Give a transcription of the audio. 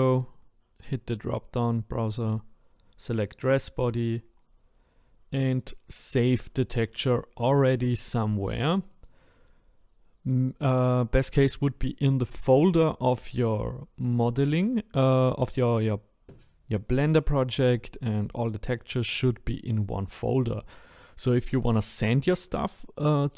hit the drop down browser, select res body and save the texture already somewhere. Best case would be in the folder of your modeling, of your Blender project, and all the textures should be in one folder. So if you want to send your stuff to